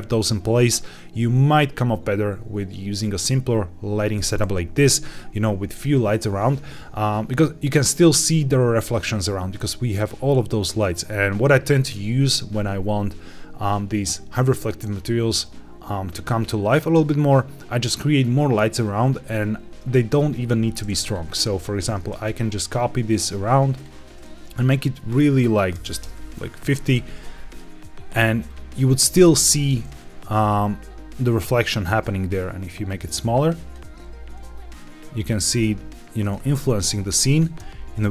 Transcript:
those in place, you might come up better with using a simpler lighting setup like this, you know, with few lights around, because you can still see the reflections around, because we have all of those lights. And what I tend to use when I want these high reflective materials to come to life a little bit more, I just create more lights around, and they don't even need to be strong. So for example, I can just copy this around and make it really like just like 50, and you would still see the reflection happening there. And if you make it smaller, you can see, you know, influencing the scene in a